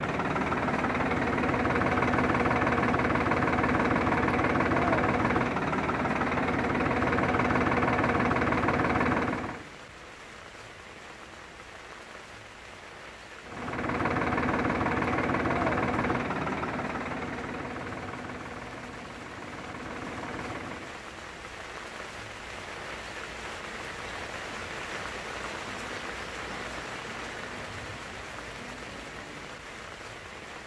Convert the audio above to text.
(no speech)